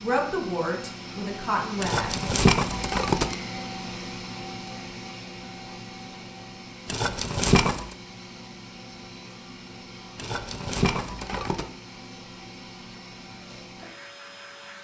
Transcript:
Rub the wart with a cotton rag.